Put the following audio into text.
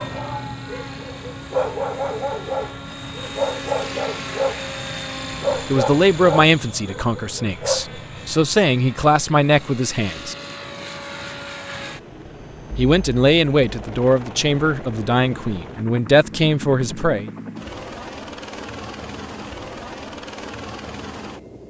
It was the labor of my infancy to conquer snakes. So saying, he clasped my neck with his hands. He went and lay in wait at the door of the chamber of the dying queen, and when death came for his prey,